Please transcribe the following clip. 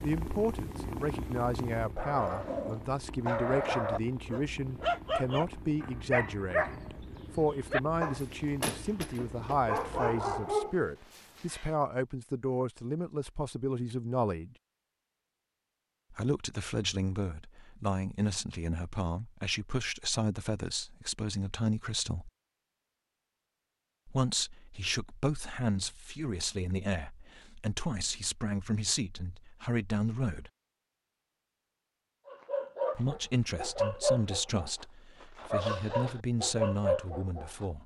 The importance of recognizing our power, of thus giving direction to the intuition, cannot be exaggerated. For if the mind is attuned to sympathy with the highest phases of spirit, this power opens the doors to limitless possibilities of knowledge. I looked at the fledgling bird, lying innocently in her palm, as she pushed aside the feathers, exposing a tiny crystal. Once he shook both hands furiously in the air, and twice he sprang from his seat and hurried down the road. Much interest and some distrust, for he had never been so nigh to a woman before.